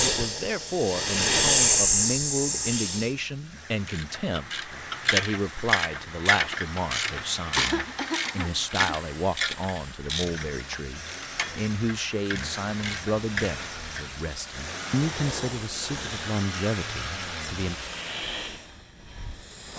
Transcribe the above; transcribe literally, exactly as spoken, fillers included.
It was therefore in a tone of mingled indignation and contempt that he replied to the last remark of Simon. In this style they walked on to the mulberry tree, in whose shade Simon's brother Ben was resting. "You consider the secret of longevity to be an